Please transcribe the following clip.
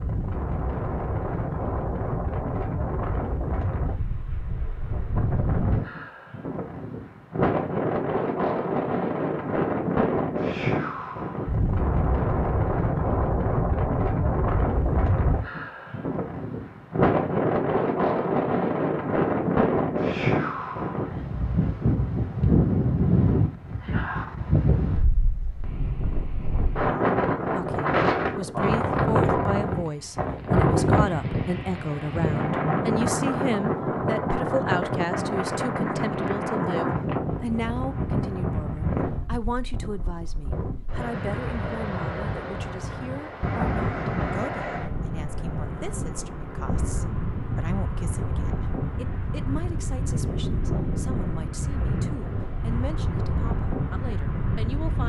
Was breathed forth by a voice, and it was caught up and echoed around. And you see him, that pitiful outcast who is too contemptible to live. And now, continued Barbara, I want you to advise me. Had I better inform Mama that Richard is here or not? Go to him and ask him what this instrument costs. But I won't kiss him again. It might excite suspicions. Someone might see me, too, and mention it to Papa later. And you will find